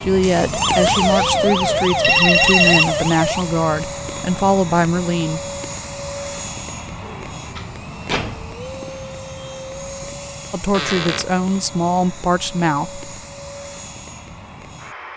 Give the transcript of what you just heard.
Juliet as she marched through the streets between two men of the National Guard and followed by Merlin. Tortured its own small, parched mouth.